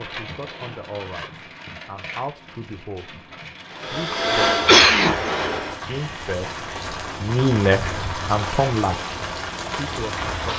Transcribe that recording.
to shot on the alright, and out through the hole. Please shin first, knee left, and thumb last. This was